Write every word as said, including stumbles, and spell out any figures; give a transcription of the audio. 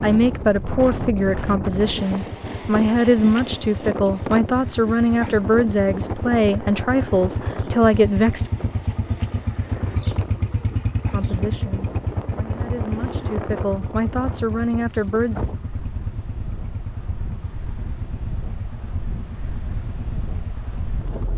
I make but a poor figure at composition. My head is much too fickle, my thoughts are running after birds' eggs, play, and trifles, till I get vexed. Composition. My head is much too fickle, my thoughts are running after birds'